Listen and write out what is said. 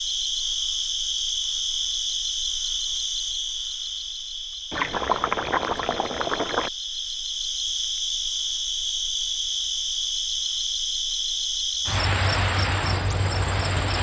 (no speech)